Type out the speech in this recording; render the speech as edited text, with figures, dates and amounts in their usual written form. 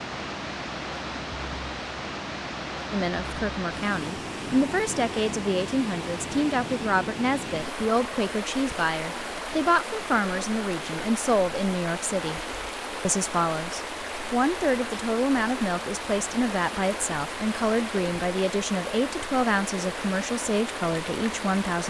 of Kirkmore County, in the first decades of the 1800s, teamed up with Robert Nesbitt, the old Quaker cheese buyer. They bought from farmers in the region and sold in New York City. This is as follows. 1/3 of the total amount of milk is placed in a vat by itself and colored green by the addition of 8 to 12 ounces of commercial sage color to each 1,000